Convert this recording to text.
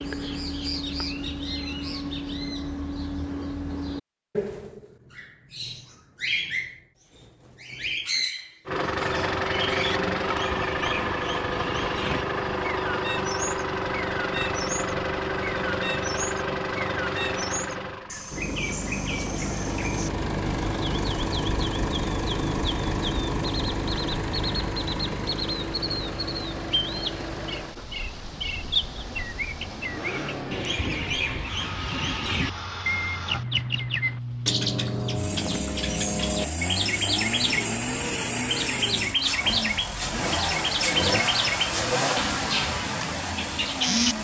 (no speech)